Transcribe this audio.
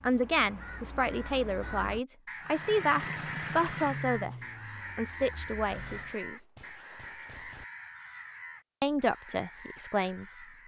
And again the sprightly tailor replied, "I see that, but I'll sew this," and stitched away at his trews. "Doctor," he exclaimed,